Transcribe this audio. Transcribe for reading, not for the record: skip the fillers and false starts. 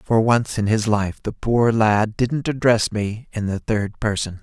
For once in his life, the poor lad didn't address me in the third person.